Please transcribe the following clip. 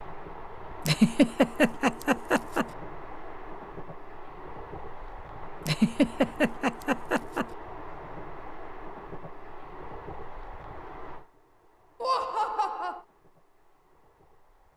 (no speech)